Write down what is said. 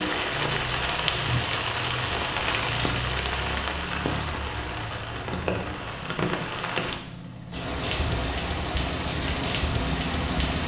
(no speech)